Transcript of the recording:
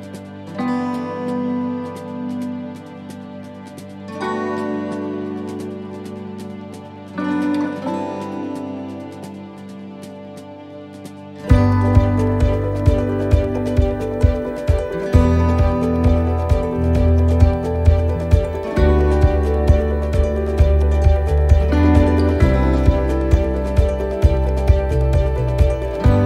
(no speech)